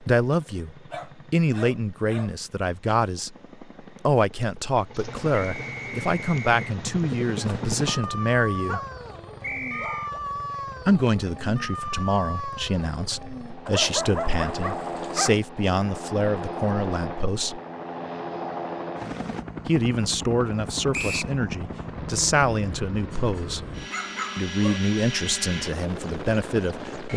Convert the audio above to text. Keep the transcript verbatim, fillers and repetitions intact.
And I love you. Any latent grayness that I've got is... Oh, I can't talk, but Clara, if I come back in two years in a position to marry you... I'm going to the country for tomorrow, she announced, as she stood panting, safe beyond the flare of the corner lampposts. He had even stored enough surplus energy to sally into a new pose, to read new interests into him for the benefit of